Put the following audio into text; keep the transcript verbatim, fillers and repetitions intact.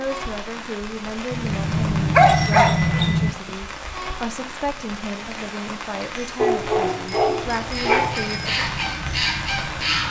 Those, however, who, remembering the multiple names of cities, are suspecting him of living in quiet retirement, laughing in his sleeve.